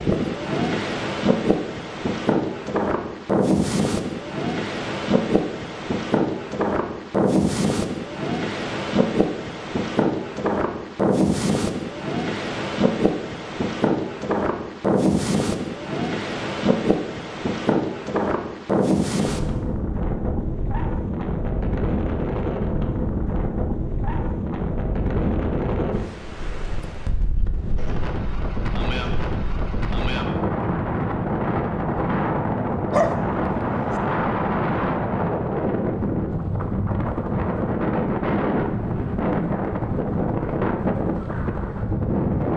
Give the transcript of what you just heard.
(no speech)